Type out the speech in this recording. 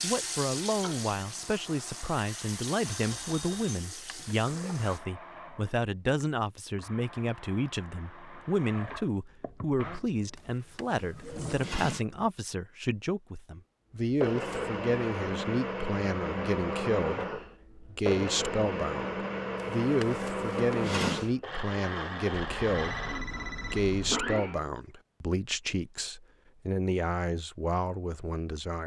What for a long while especially surprised and delighted him were the women, young and healthy, without a dozen officers making up to each of them. Women, too, who were pleased and flattered that a passing officer should joke with them. The youth, forgetting his neat plan of getting killed, gazed spellbound. The youth, forgetting his neat plan of getting killed, gazed spellbound, bleached cheeks, and in the eyes wild with one desire.